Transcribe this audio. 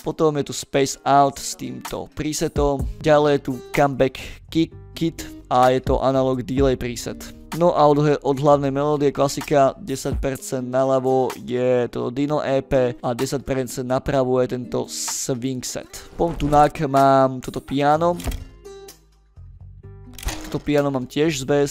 Potom je tu Space Out s týmto presetom. Ďalej je tu Comeback Kit a je to Analog Delay preset. No a od hlavnej melódie klasika 10% naľavo je to Dino EP a 10% napravo je tento Swing set. Potom tunak mám toto piano. Toto piano mám tiež z